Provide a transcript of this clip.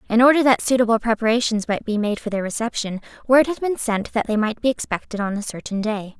In order that suitable preparations might be made for their reception, word had been sent that they might be expected on a certain day.